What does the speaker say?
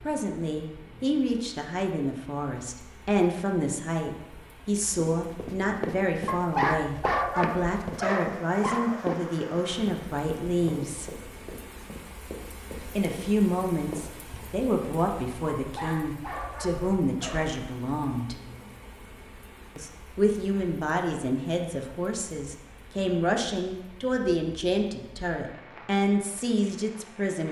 Presently he reached a height in the forest, and from this height he saw, not very far away, a black dirt rising over the ocean of bright leaves. In a few moments they were brought before the king, to whom the treasure belonged. With human bodies and heads of horses, came rushing toward the enchanted turret and seized its prisoner.